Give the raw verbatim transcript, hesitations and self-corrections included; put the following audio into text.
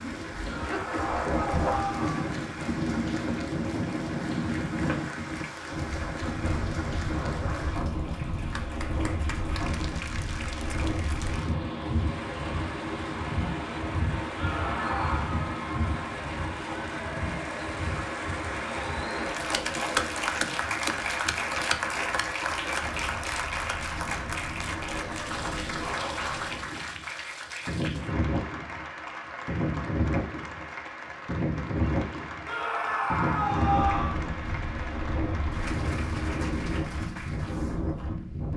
(no speech)